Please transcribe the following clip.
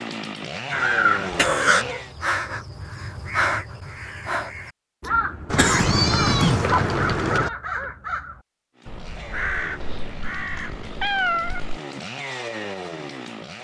(no speech)